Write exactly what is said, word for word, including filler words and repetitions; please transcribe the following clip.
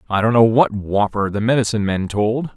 I don't know what whopper the medicine men told,